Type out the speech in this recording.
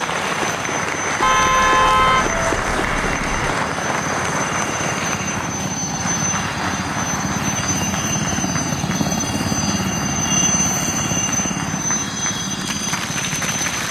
(no speech)